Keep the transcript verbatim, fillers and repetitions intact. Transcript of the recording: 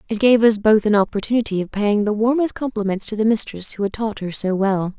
It gave us both an opportunity of paying the warmest compliments to the mistress who had taught her so well.